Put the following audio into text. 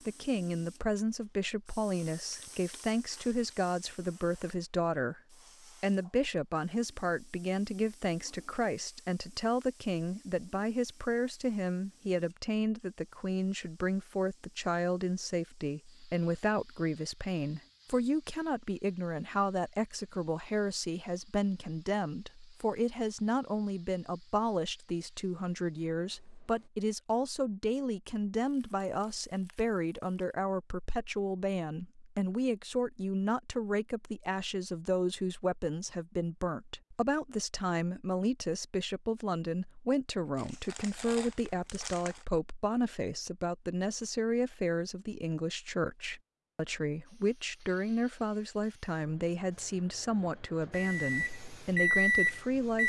The king, in the presence of Bishop Paulinus, gave thanks to his gods for the birth of his daughter. And the bishop, on his part, began to give thanks to Christ, and to tell the king that by his prayers to him he had obtained that the queen should bring forth the child in safety, and without grievous pain. For you cannot be ignorant how that execrable heresy has been condemned, for it has not only been abolished these 200 years, but it is also daily condemned by us and buried under our perpetual ban, and we exhort you not to rake up the ashes of those whose weapons have been burnt. About this time, Mellitus, Bishop of London, went to Rome to confer with the Apostolic Pope Boniface about the necessary affairs of the English Church, which, during their father's lifetime, they had seemed somewhat to abandon, and they granted free life